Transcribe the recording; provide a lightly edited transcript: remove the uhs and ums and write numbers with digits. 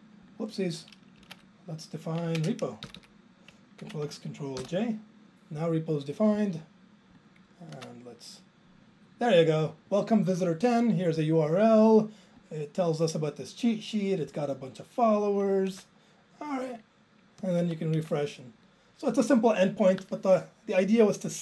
Whoopsies. Let's define repo. Control X, Control J. Now repo is defined. And there you go. Welcome visitor 10. Here's a URL. It tells us about this cheat sheet. It's got a bunch of followers. All right. And then you can refresh. So it's a simple endpoint, but the idea was to